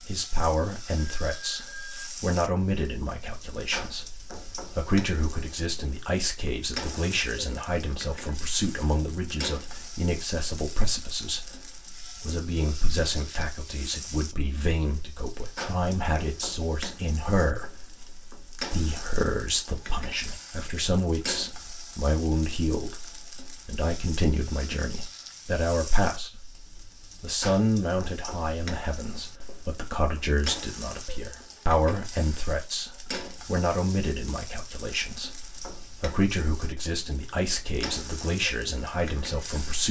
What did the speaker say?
His power and threats were not omitted in my calculations. A creature who could exist in the ice caves of the glaciers and hide himself from pursuit among the ridges of inaccessible precipices was a being possessing faculties it would be vain to cope with. Crime had its source in her. Be hers the punishment. After some weeks, my wound healed, and I continued my journey. That hour passed. The sun mounted high in the heavens, but the cottagers did not appear. Power and threats were not omitted in my calculations. A creature who could exist in the ice caves of the glaciers and hide himself from pursuit